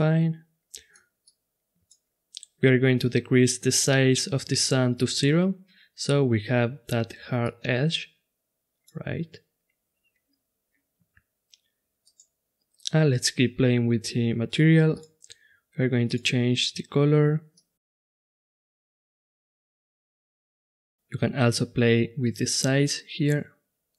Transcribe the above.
fine. We are going to decrease the size of the sun to 0, so we have that hard edge, right? And let's keep playing with the material. We're going to change the color. You can also play with the size here.